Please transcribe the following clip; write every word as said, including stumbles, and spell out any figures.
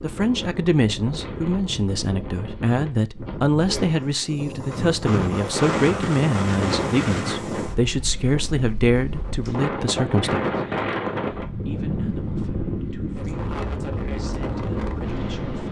The French academicians who mention this anecdote add that unless they had received the testimony of so great a man as Leibniz, they should scarcely have dared to relate the circumstance. Even animal food to free